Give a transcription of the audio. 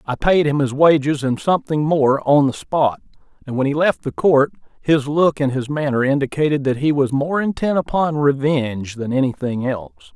I paid him his wages and something more on the spot, and when he left the court, his look and his manner indicated that he was more intent upon revenge than anything else.